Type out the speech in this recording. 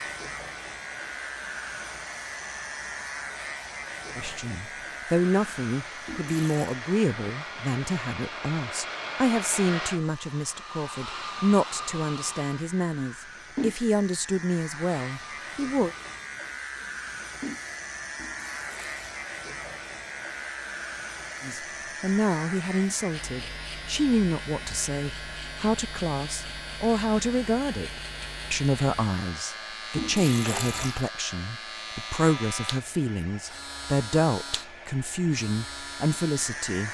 Question. Though nothing could be more agreeable than to have it asked. I have seen too much of Mr. Crawford not to understand his manners. If he understood me as well, he would. And now he had insulted. She knew not what to say, how to class, or how to regard it. The action of her eyes, the change of her complexion, the progress of her feelings, their doubt, confusion, and felicity